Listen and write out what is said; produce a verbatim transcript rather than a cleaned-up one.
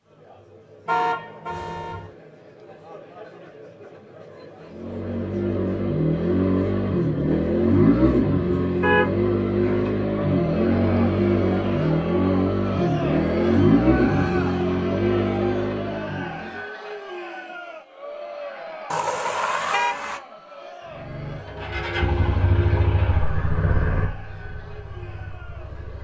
(no speech)